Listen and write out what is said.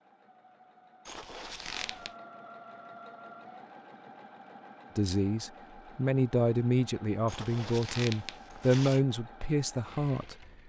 Disease. Many died immediately after being brought in. Their moans would pierce the heart.